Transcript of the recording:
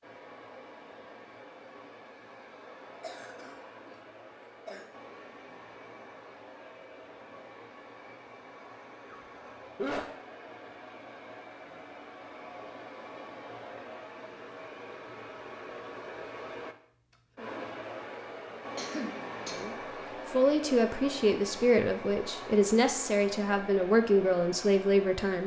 Fully to appreciate the spirit of which, it is necessary to have been a working girl in slave labor times.